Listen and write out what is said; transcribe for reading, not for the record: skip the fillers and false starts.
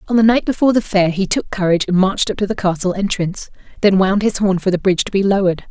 On the night before the fair, he took courage and marched up to the castle entrance, then wound his horn for the bridge to be lowered.